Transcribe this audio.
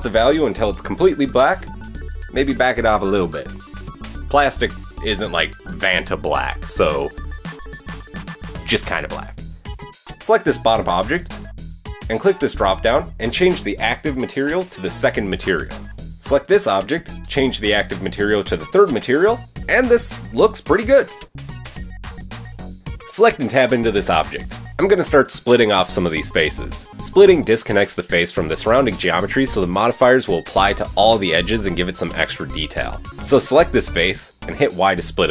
the value until it's completely black, maybe back it off a little bit. Plastic isn't like Vanta black, so just kind of black. Select this bottom object, and click this drop down, and change the active material to the second material. Select this object, change the active material to the third material, and this looks pretty good. Select and tab into this object. I'm going to start splitting off some of these faces. Splitting disconnects the face from the surrounding geometry so the modifiers will apply to all the edges and give it some extra detail. So select this face and hit Y to split it.